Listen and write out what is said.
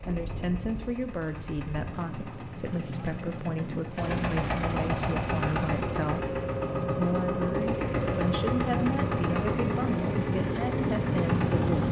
"And there's 10 cents for your bird seed in that pocket," said Mrs. Pepper, pointing to a coin facing away to a corner by itself. "No," I murmured. "But I shouldn't have met the other big bundle if it hadn't have been for this."